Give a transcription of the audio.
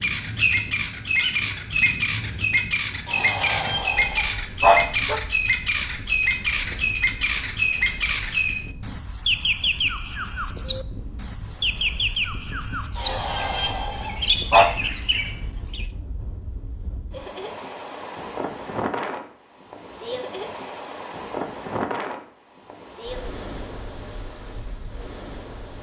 (no speech)